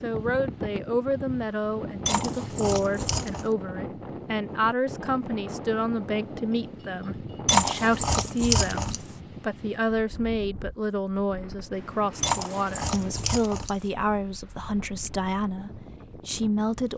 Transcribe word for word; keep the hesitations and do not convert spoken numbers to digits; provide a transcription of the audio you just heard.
So rode they over the meadow and into the forest and over it, and Otter's company stood on the bank to meet them, and shouted to see them. But the others made but little noise as they crossed the water. And was killed by the arrows of the huntress Diana. She melted